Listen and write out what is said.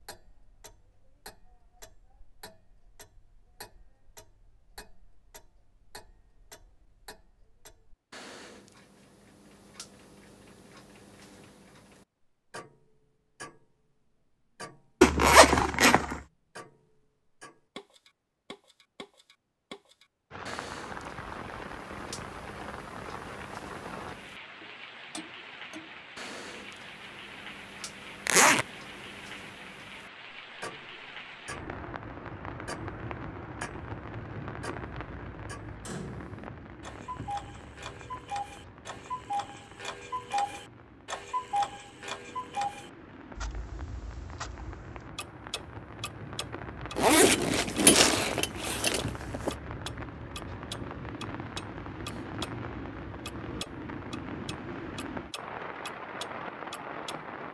(no speech)